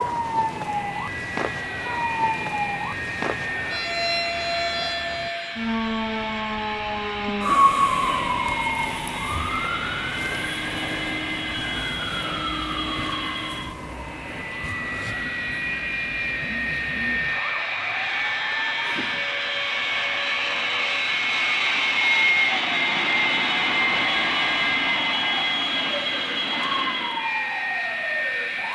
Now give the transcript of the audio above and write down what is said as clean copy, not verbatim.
(no speech)